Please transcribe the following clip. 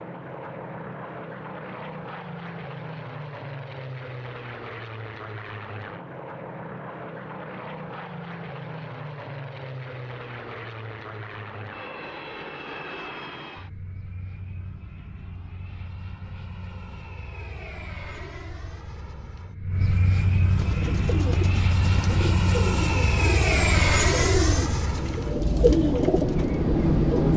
(no speech)